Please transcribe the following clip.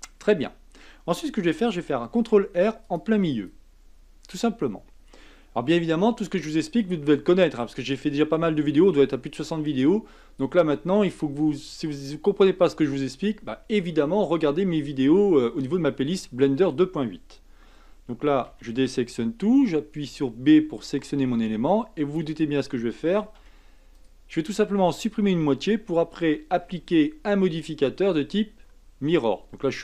Très bien. Ensuite, ce que je vais faire un CTRL-R en plein milieu. Tout simplement. Alors bien évidemment, tout ce que je vous explique, vous devez le connaître, hein, parce que j'ai fait déjà pas mal de vidéos, on doit être à plus de 60 vidéos. Donc là maintenant, il faut que vous, si vous ne comprenez pas ce que je vous explique, bah, évidemment, regardez mes vidéos au niveau de ma playlist Blender 2.8. Donc là, je désélectionne tout, j'appuie sur B pour sélectionner mon élément, et vous vous doutez bien ce que je vais faire. Je vais tout simplement supprimer une moitié pour après appliquer un modificateur de type Mirror. Donc là, je